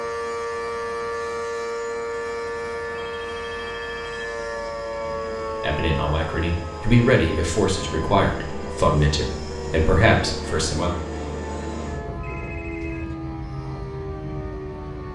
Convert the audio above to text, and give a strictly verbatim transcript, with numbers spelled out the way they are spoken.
Eminent alacrity to be ready if force is required, thought Minter, and perhaps for some other.